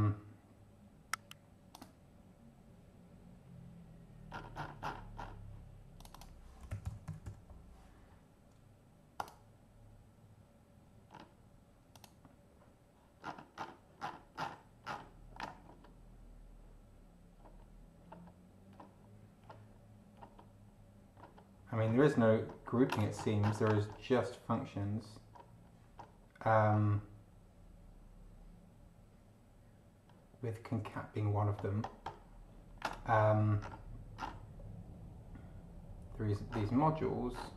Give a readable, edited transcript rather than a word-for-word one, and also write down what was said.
I mean, there is no grouping, it seems. There is just functions. With concat being one of them. There is these modules.